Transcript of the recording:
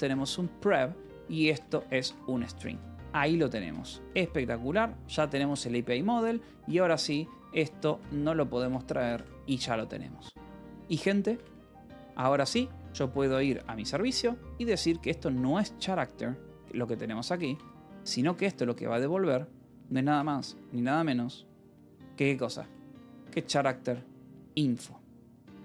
tenemos un prev y esto es un string. Ahí lo tenemos. Espectacular. Ya tenemos el API model y ahora sí, esto no lo podemos traer y ya lo tenemos. Y gente, ahora sí, yo puedo ir a mi servicio y decir que esto no es character, lo que tenemos aquí, sino que esto lo que va a devolver no es nada más ni nada menos que ¿qué cosa? Que character info.